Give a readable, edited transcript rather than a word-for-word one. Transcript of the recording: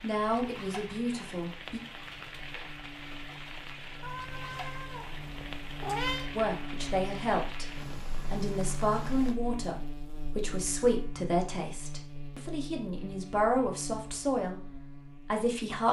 Now it was a beautiful... work which they had helped, and in the sparkling water, which was sweet to their taste, fully hidden in his burrow of soft soil, as if he